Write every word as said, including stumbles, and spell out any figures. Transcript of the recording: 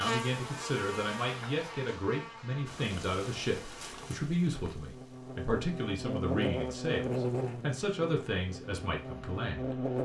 I began to consider that I might yet get a great many things out of the ship, which would be useful to me, and particularly some of the rigging and sails, and such other things as might come to land.